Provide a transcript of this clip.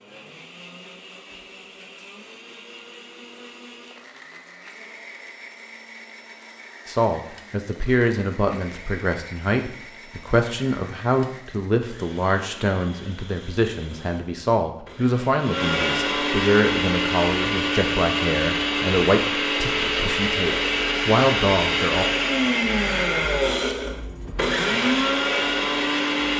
Solved, as the piers and abutments progressed in height, the question of how to lift the large stones into their positions had to be solved. He was a fine-looking beast, bigger than a collie, with jet black hair and a white bushy tail. Wild dogs are all